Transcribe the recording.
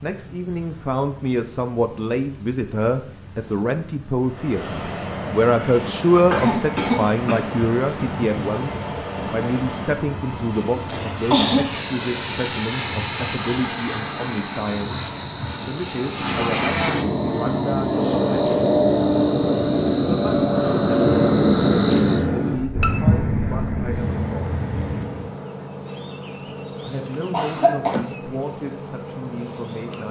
Next evening found me a somewhat late visitor at the Rantipole Theatre, where I felt sure of satisfying my curiosity at once by merely stepping into the box of those exquisite specimens of capability and omniscience. And this is our actor, Wanda. I had no notion of what wanted touching the information